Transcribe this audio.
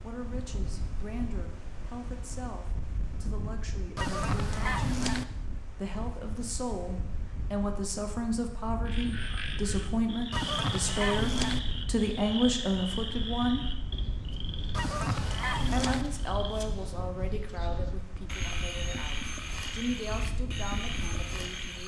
What are riches, grandeur, health itself, to the luxury of attention, the health of the soul, and what the sufferings of poverty, disappointment, despair, to the anguish of an afflicted one? Eleven's elbow was already crowded with people on their way out. Jimmy Dale stooped down mechanically